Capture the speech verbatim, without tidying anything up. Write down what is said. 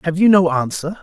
Have you no answer?